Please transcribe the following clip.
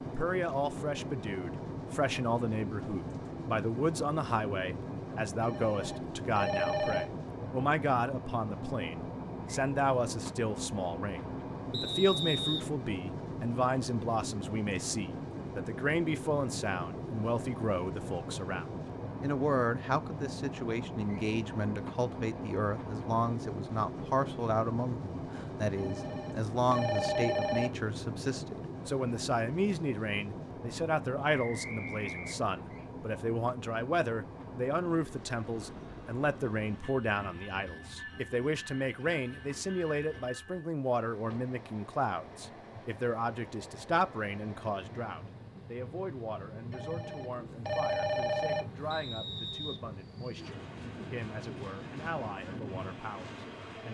Hurry all fresh bedewed, fresh in all the neighborhood, by the woods on the highway, as thou goest to God now pray. O my God, upon the plain, send thou us a still small rain, that the fields may fruitful be, and vines and blossoms we may see, that the grain be full and sound, and wealthy grow the folks around. In a word, how could this situation engage men to cultivate the earth as long as it was not parceled out among them? That is, as long as the state of nature subsisted. So when the Siamese need rain, they set out their idols in the blazing sun. But if they want dry weather, they unroof the temples and let the rain pour down on the idols. If they wish to make rain, they simulate it by sprinkling water or mimicking clouds. If their object is to stop rain and cause drought, they avoid water and resort to warmth and fire for the sake of drying up the too abundant moisture, to him, as it were, an ally of the water powers.